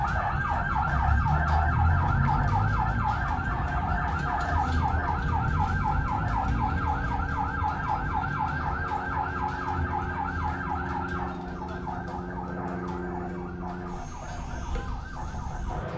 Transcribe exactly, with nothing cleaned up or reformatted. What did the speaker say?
(no speech)